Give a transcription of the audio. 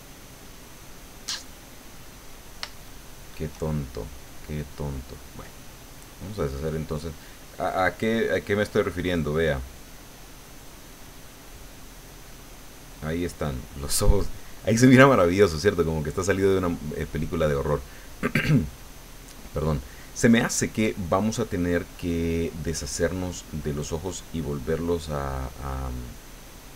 Qué tonto, qué tonto. Bueno, vamos a deshacer entonces. ¿A qué me estoy refiriendo? Vea. Ahí están los ojos. Ahí se mira maravilloso, ¿cierto? Como que está salido de una película de horror. Perdón. Se me hace que vamos a tener que deshacernos de los ojos y volverlos a